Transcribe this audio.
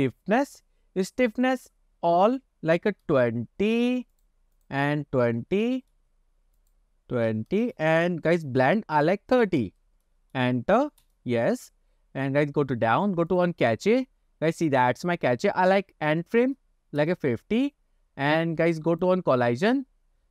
stiffness all like a 20 and 20, and guys blend are like 30. Enter, yes, and guys go to down, go to on cache. Guys see that's my cache. I like end frame like a 50, and guys go to on collision.